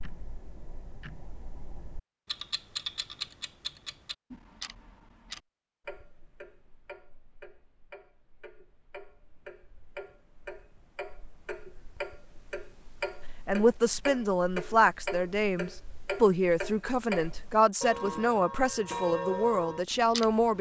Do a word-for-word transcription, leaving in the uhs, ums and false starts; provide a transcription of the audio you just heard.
And with the spindle and the flax their dames. People here through covenant God set with Noah presageful of the world that shall no more be